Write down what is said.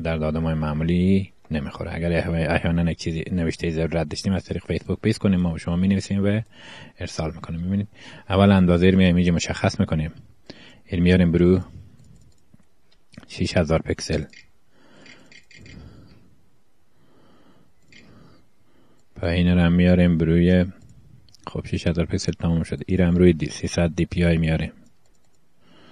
در آدمای معمولی نمیخوره. اگر احیانا یک چیزی نوشته ضرورت داشتیم از طریق فیسبوک پیست کنیم، ما به شما می‌نویسیم و ارسال میکنیم. می‌بینید اول اندازه ایمیج مشخص میکنیم، میاریم برو 6000 پیکسل پایین رو میاریم بروی خب 6000 پیکسل تمام شد. این رو روی 300 دی پی آی میاریم.